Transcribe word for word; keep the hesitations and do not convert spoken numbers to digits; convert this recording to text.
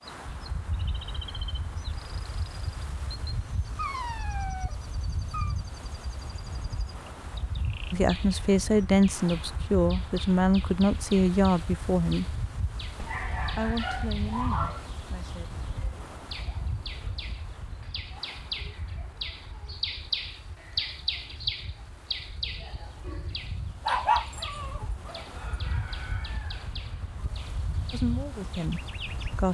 The atmosphere so dense and obscure that a man could not see a yard before him. "I want to know your name," I said. Cousin Moore with him.